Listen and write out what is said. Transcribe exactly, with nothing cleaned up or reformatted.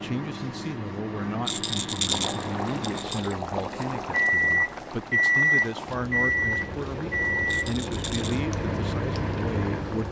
Changes in sea level were not confined to the immediate center of volcanic activity, but extended as far north as Puerto Rico, and it was believed that the seismic wave would